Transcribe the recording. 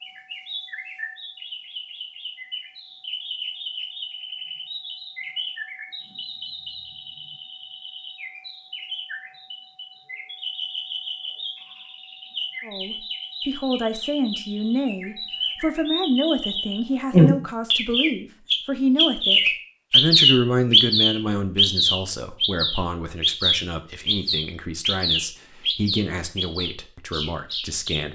Behold, I say unto you, Nay. For if a man knoweth a thing, he hath no cause to believe, for he knoweth it. I venture to remind the good man of my own business also, whereupon, with an expression of, if anything, increased dryness, he again asked me to wait, to remark, to scan,